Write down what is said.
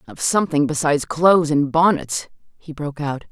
"Of something besides clothes and bonnets," he broke out.